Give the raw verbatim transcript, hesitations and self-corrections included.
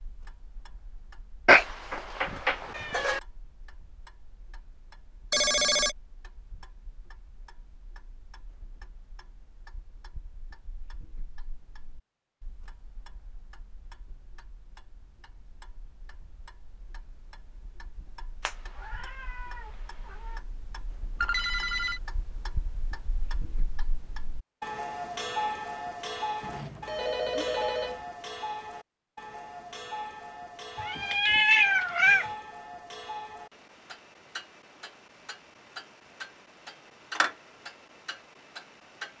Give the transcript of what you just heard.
(no speech)